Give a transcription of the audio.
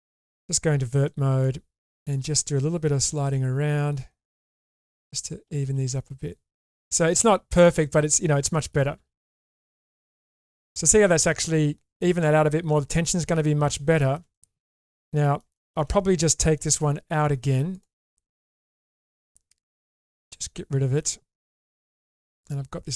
Just go into vert mode and just do a little bit of sliding around just to even these up a bit. So it's not perfect, but it's, you know, it's much better. So see how that's actually even that out a bit more. The tension is going to be much better. Now, I'll probably just take this one out again. Just get rid of it. And I've got this